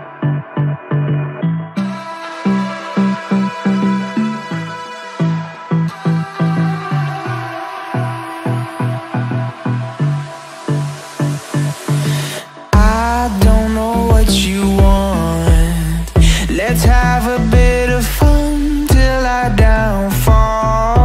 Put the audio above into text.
Let's have a bit of fun till I downfall.